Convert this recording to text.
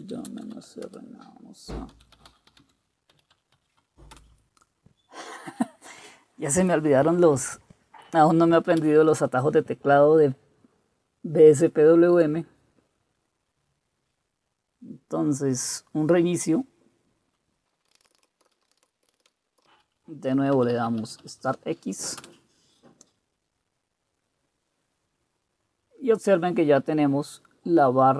nasıl yapacağım olsa. Ya se me olvidaron aún no me he aprendido los atajos de teclado de BSPWM. Entonces, un reinicio. De nuevo le damos Start X. Y observen que ya tenemos la barra